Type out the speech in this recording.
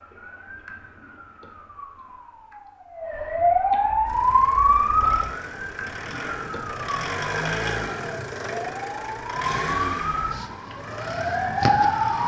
(no speech)